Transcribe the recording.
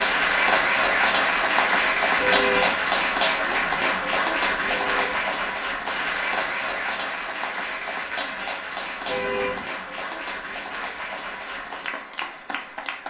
(no speech)